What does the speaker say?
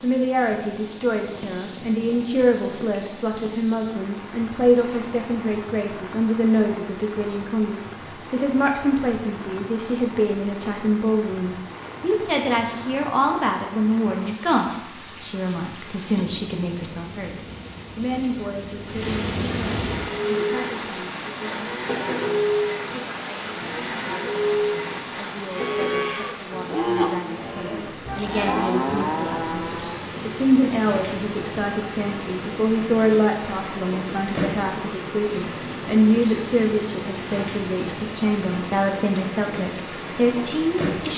Familiarity destroys terror, and the incurable flirt fluttered her muslins and played off her second-rate graces under the noses of the grinning convicts, with as much complacency as if she had been in a Chatham ballroom. "You said that I should hear all about it when the warden had gone," she remarked, as soon as she could make herself heard. The men and boys were putting in and again he was deeply. It seemed an hour to his excited fancy before he saw a light pass along in front of the house of his wisdom, and knew that Sir Richard had safely reached his chamber. Alexander Selkirk, their teams